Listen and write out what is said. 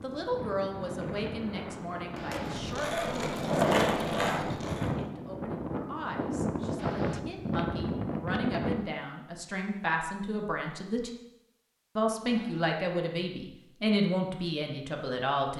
The little girl was awakened next morning by a sharp and opening her eyes. She saw a tin monkey running up and down, a string fastened to a branch of the tree. "I'll spank you like I would a baby, and it won't be any trouble at all to